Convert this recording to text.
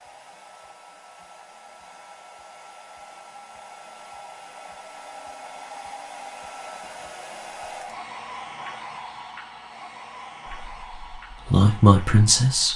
Like my princess?